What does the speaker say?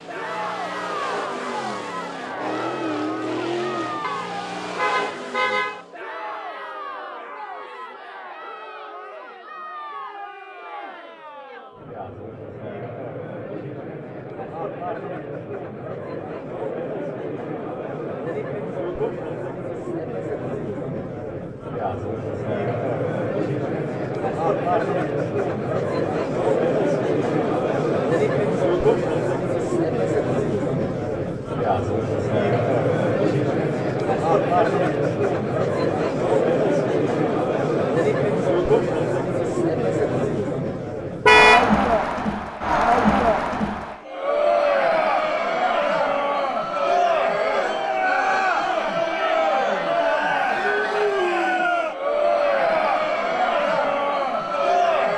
(no speech)